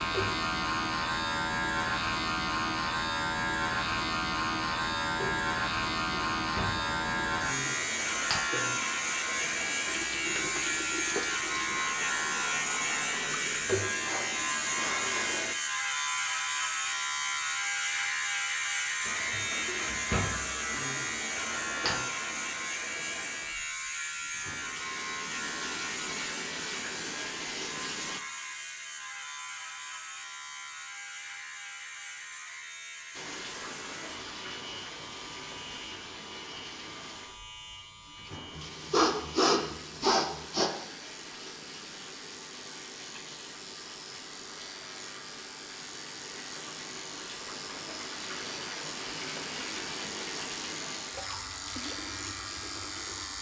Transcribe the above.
(no speech)